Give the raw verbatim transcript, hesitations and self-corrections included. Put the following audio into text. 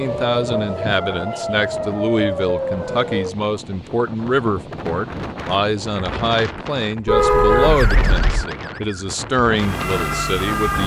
fifteen thousand inhabitants next to Louisville, Kentucky's most important river port, lies on a high plain just below the Tennessee. It is a stirring little city with the